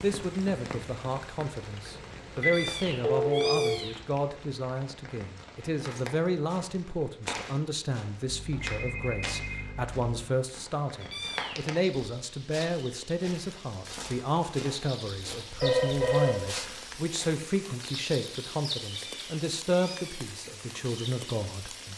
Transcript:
This would never give the heart confidence, the very thing above all others which God desires to give. It is of the very last importance to understand this feature of grace at one's first starting. It enables us to bear with steadiness of heart the after-discoveries of personal vileness which so frequently shake the confidence and disturb the peace of the children of God.